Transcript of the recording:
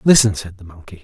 "Listen," said the monkey.